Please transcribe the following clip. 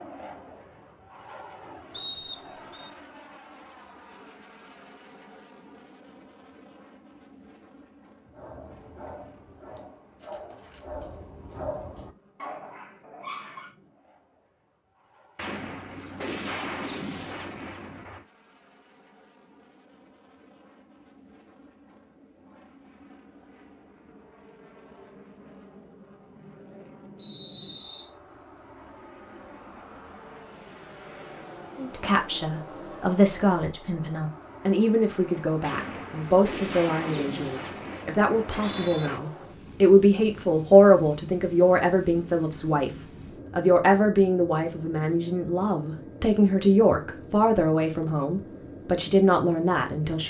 Capture of the Scarlet Pimpernel. And even if we could go back and both fulfill our engagements, if that were possible now, it would be hateful, horrible to think of your ever being Philip's wife, of your ever being the wife of a man you didn't love, taking her to York, farther away from home, but she did not learn that until she